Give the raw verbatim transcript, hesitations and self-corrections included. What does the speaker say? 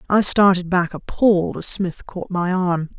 I started back appalled as Smith caught my arm.